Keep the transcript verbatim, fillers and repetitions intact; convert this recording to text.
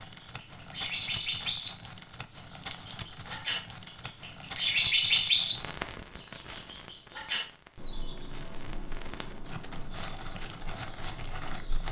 (no speech)